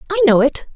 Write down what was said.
I know it.